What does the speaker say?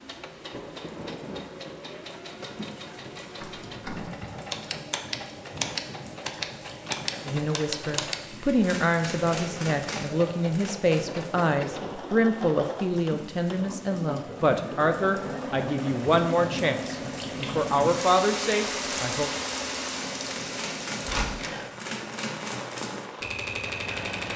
in a whisper, putting her arms about his neck and looking in his face with eyes brimful of filial tenderness and love. "But, Arthur, I give you one more chance, and for our father's sake, I hope..."